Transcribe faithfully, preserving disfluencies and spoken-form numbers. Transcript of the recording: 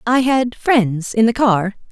I had friends in the car,